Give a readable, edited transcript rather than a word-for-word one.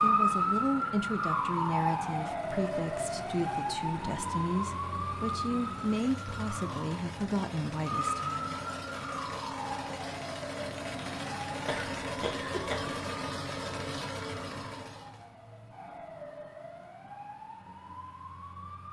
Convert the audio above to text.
There was a little introductory narrative prefixed to the two destinies, which you may possibly have forgotten by this time.